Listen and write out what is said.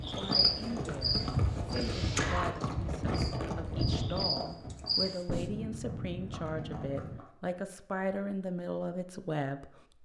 Each doll, where the lady in supreme charge of it, like a spider in the middle of its web,